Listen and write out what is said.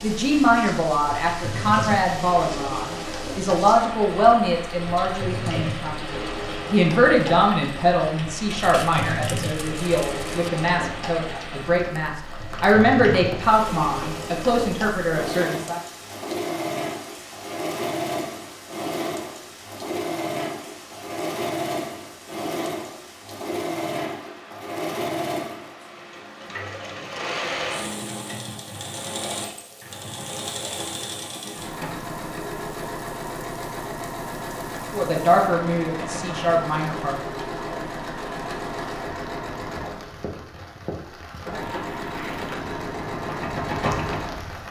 The G minor ballade, after Conrad Wallenrod, is a logical, well-knit, and largely plain composition. The inverted dominant pedal in the C-sharp minor episode revealed with the masked coda, the great mask. I remember Dave Paukman, a close interpreter of certain facts. For the darker mood of the C-sharp minor part.